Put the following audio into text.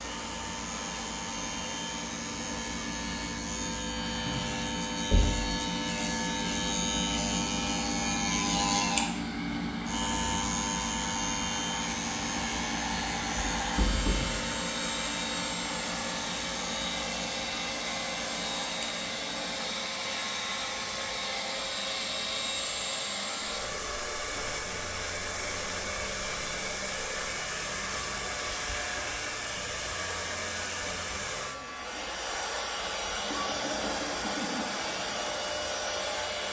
(no speech)